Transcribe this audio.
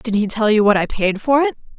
Did he tell you what I paid for it?